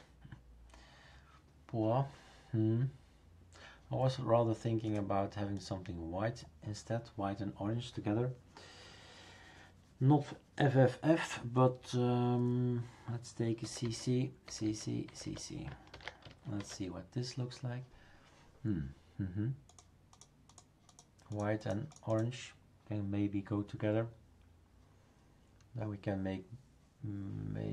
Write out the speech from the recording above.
Bois. I was rather thinking about having something white instead, white and orange together. Not FFF, but let's take a CC. Let's see what this looks like. White and orange can maybe go together. Then we can make